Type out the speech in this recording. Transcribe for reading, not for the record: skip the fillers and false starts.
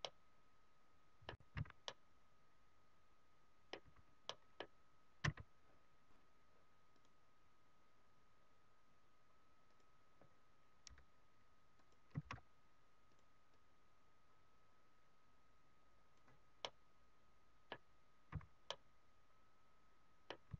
(no speech)